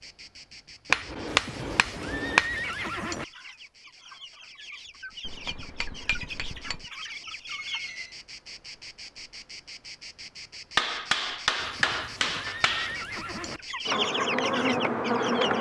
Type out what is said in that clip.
(no speech)